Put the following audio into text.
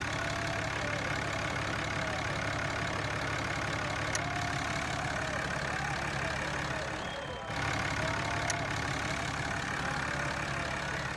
(no speech)